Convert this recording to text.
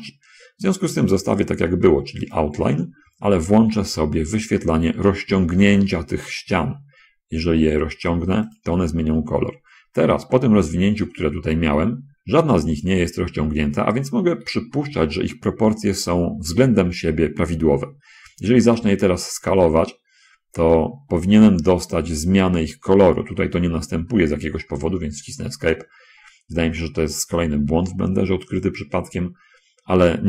W związku z tym zostawię tak jak było, czyli outline, ale włączę sobie wyświetlanie rozciągnięcia tych ścian. Jeżeli je rozciągnę, to one zmienią kolor. Teraz, po tym rozwinięciu, które tutaj miałem, żadna z nich nie jest rozciągnięta, a więc mogę przypuszczać, że ich proporcje są względem siebie prawidłowe. Jeżeli zacznę je teraz skalować, to powinienem dostać zmianę ich koloru. Tutaj to nie następuje z jakiegoś powodu, więc wcisnę Escape. Wydaje mi się, że to jest kolejny błąd w Blenderze odkryty przypadkiem, ale